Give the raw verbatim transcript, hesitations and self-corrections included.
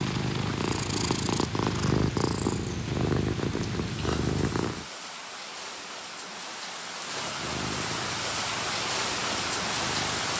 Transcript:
(no speech)